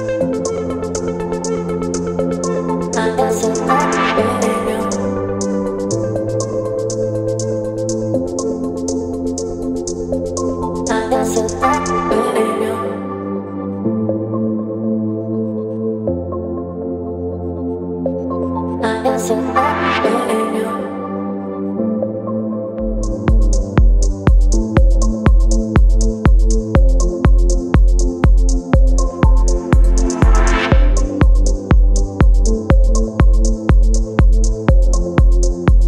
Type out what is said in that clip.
(no speech)